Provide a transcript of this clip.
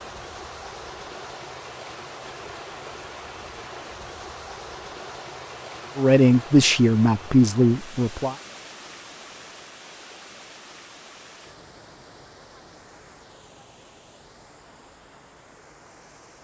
Reading this year, Matt Beasley replied.